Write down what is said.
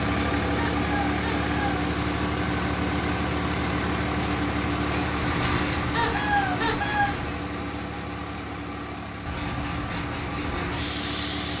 (no speech)